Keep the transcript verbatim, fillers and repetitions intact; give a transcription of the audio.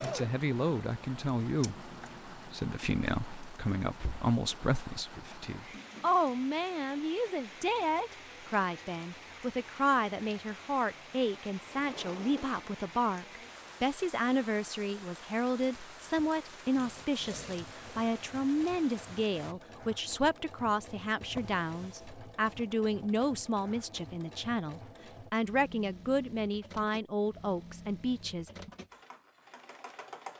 "It's a heavy load, I can tell you," said the female, coming up almost breathless with fatigue. "Oh, ma'am, he isn't dead!" cried Ben, with a cry that made her heart ache and Sancho leap up with a bark. Bessie's anniversary was heralded somewhat inauspiciously by a tremendous gale which swept across the Hampshire Downs, after doing no small mischief in the Channel, and wrecking a good many fine old oaks and beeches.